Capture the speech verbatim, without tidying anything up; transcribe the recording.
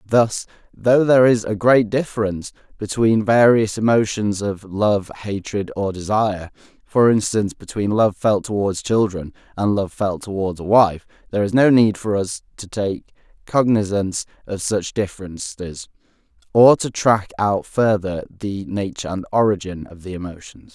Thus, though there is a great difference between various emotions of love, hatred, or desire, for instance, between love felt towards children and love felt towards a wife, there is no need for us to take cognizance of such differences, or to track out further the nature and origin of the emotions.